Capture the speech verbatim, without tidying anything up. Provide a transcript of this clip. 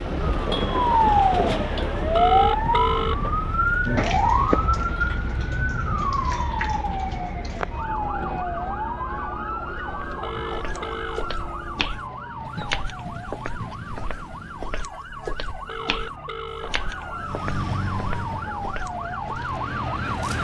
(no speech)